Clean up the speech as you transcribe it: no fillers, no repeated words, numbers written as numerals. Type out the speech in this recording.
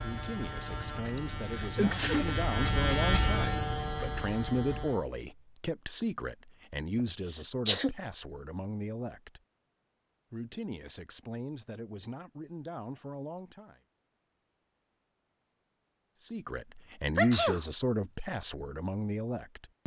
Eugenius explains that it was not written down for a long time, but transmitted orally, kept secret, and used as a sort of password among the elect. Rutinius explains that it was not written down for a long time. Secret, and used as a sort of password among the elect.